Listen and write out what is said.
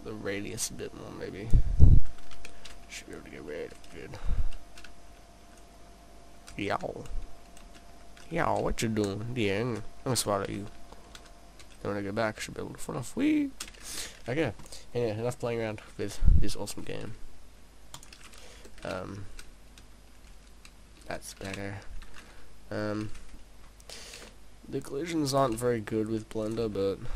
the radius a bit more, maybe. Should be able to get red. Good. Y'all, what you doing? Yeah, I'm gonna spot at you. Then when I get back, I should be able to fly off. Whee! Okay, yeah, enough playing around with this awesome game. That's better. The collisions aren't very good with Blender, but